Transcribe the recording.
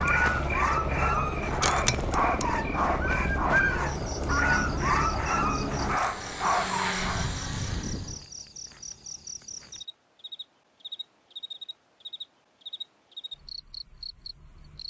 (no speech)